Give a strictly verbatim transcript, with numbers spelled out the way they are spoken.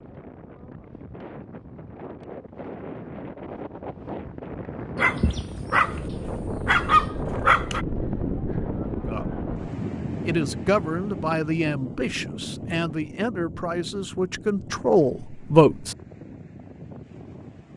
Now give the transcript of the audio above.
It is governed by the ambitious and the enterprises which control votes.